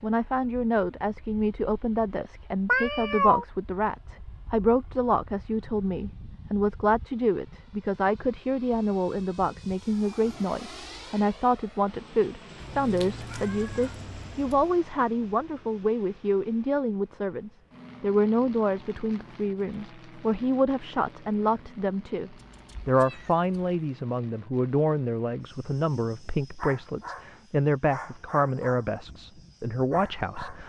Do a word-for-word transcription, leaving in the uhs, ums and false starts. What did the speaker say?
when I found your note asking me to open that desk and take out the box with the rat. I broke the lock as you told me, and was glad to do it, because I could hear the animal in the box making a great noise, and I thought it wanted food. Saunders, said Eustace, you've always had a wonderful way with you in dealing with servants. There were no doors between the three rooms, or he would have shut and locked them too. There are fine ladies among them who adorn their legs with a number of pink bracelets, and their back with carmine arabesques. In her watch-house